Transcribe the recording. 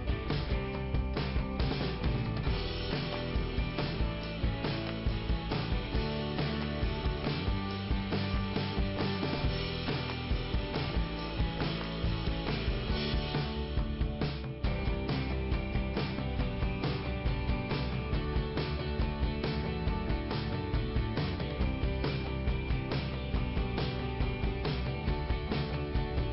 (no speech)